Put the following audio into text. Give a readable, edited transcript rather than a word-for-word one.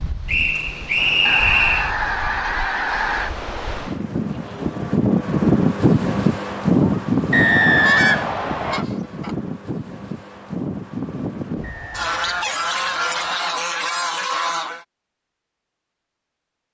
(no speech)